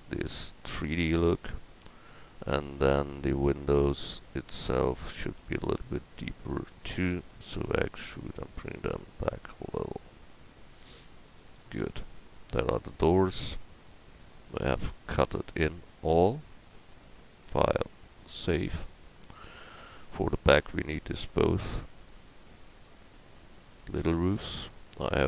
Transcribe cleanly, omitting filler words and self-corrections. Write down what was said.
this 3D look, and then the windows itself should be a little bit deeper too, so extrude and bring them back a level. Good. There are the doors. We have cut it in all. File, save. For the back we need this both little roofs. I have